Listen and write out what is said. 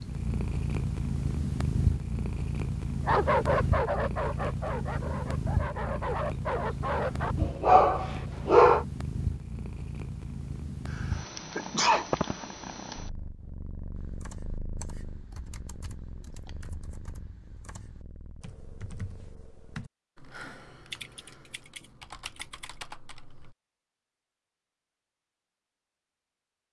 (no speech)